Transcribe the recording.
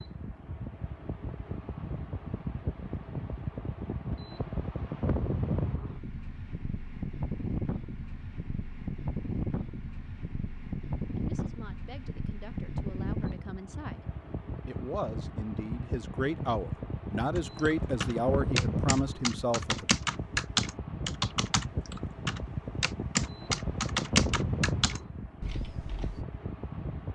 Mrs. Mott begged the conductor to allow her to come inside. It was, indeed, his great hour, not as great as the hour he had promised himself at the